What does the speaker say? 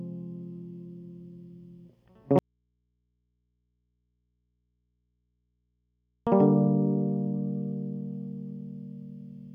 (no speech)